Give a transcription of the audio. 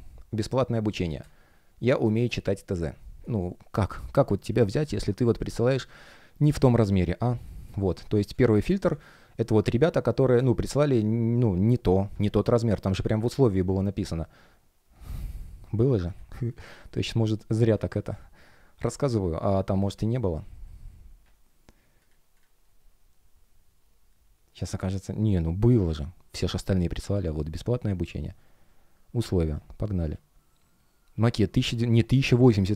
Бесплатное обучение. Я умею читать ТЗ. Ну, как вот тебя взять, если ты вот присылаешь не в том размере, а? Вот, то есть первый фильтр – это вот ребята, которые, ну, прислали, ну, не тот размер. Там же прям в условии было написано. Было же? То есть, может, зря так это рассказываю, а там, может, и не было. Сейчас окажется, не, ну было же. Все же остальные прислали, а вот бесплатное обучение. Условия. Погнали. Макет 1080